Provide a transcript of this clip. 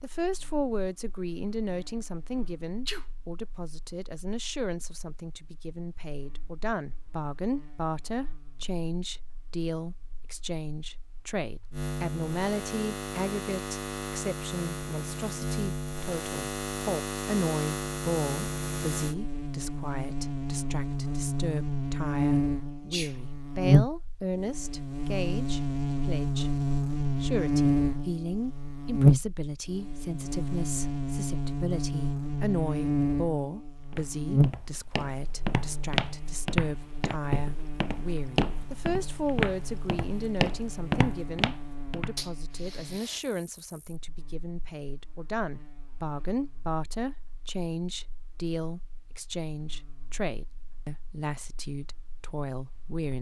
The first 4 words agree in denoting something given or deposited as an assurance of something to be given, paid, or done. Bargain, barter, change, deal, exchange, trade. Abnormality, aggregate, exception, monstrosity, total. Fault, annoy, bore, busy, disquiet, distract, disturb, tire, weary. Bail, earnest, gauge, pledge, surety. Healing, impressibility, sensitiveness, susceptibility. Annoy, bore, busy, disquiet, distract, disturb, tire, weary. The first 4 words agree in denoting something given or deposited as an assurance of something to be given, paid, or done. Bargain, barter, change, deal, exchange, trade. Lassitude, toil, weariness.